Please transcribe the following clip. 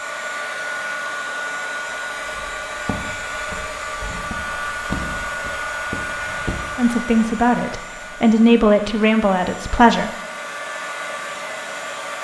Of things about it, and enable it to ramble at its pleasure.